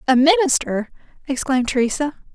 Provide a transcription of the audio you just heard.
"A minister?" exclaimed Teresa.